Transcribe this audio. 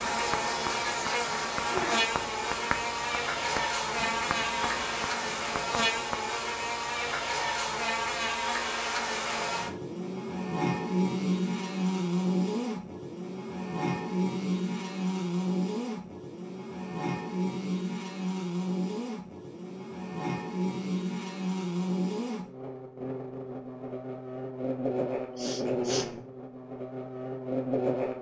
(no speech)